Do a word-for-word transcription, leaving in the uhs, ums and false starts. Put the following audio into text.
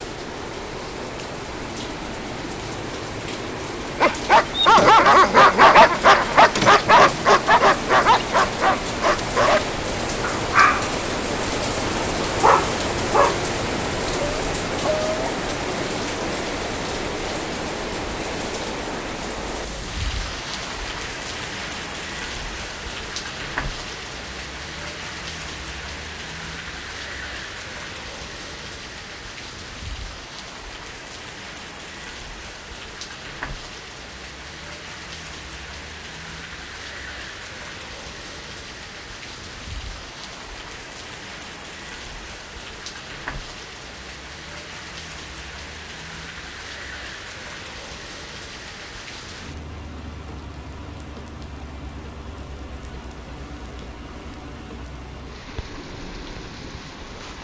(no speech)